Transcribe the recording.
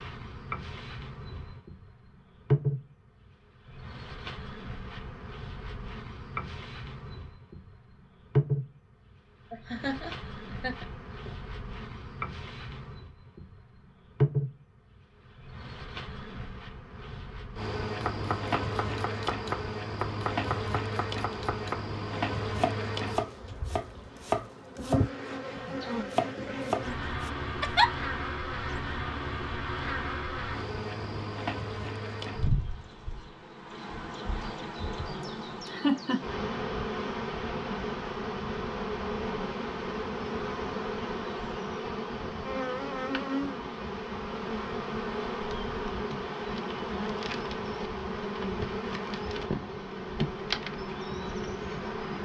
(no speech)